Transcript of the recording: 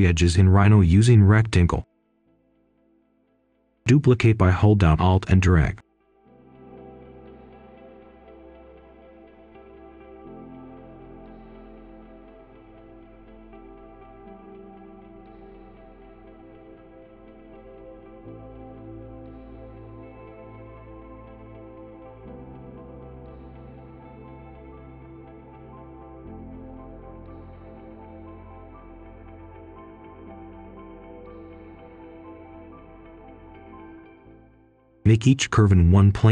edges in Rhino using rectangle. Duplicate by hold down Alt and drag. Make each curve in one plane.